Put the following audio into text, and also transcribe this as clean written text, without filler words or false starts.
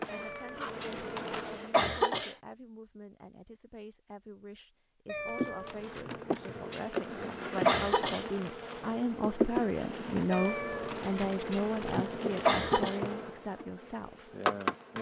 An attentive listener listens to every movement and anticipates every wish is also a favorite position for resting when out for dinner. I am Australian, and there is no one else here Australian except yourself. Yeah.